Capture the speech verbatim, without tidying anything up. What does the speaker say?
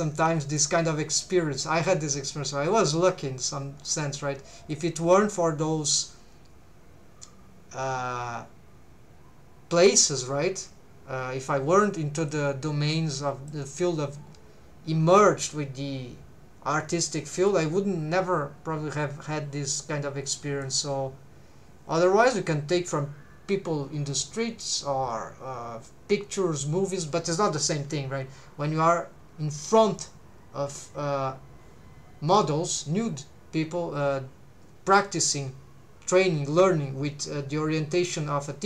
sometimes this kind of experience. I had this experience, so I was lucky in some sense, right? If it weren't for those uh, places, right? Uh, if I weren't into the domains of the field of emerged with the artistic field, I wouldn't never probably have had this kind of experience. So otherwise we can take from people in the streets or uh, pictures, movies, but it's not the same thing, right? When you are in front of uh, models, nude people uh, practicing, training, learning with uh, the orientation of a